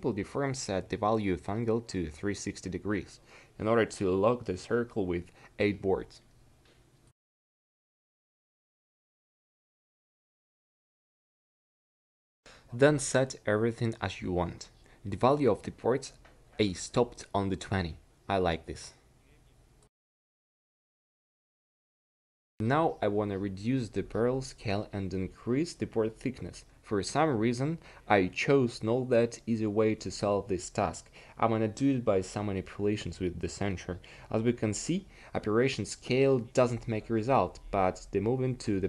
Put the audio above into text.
The firm set the value of angle to 360 degrees in order to lock the circle with 8 boards. Then set everything as you want. The value of the ports I stopped on the 20. I like this. Now I want to reduce the parallel scale and increase the port thickness. For some reason, I chose not that easy way to solve this task. I'm gonna do it by some manipulations with the center. As we can see, operation scale doesn't make a result, but the moving to the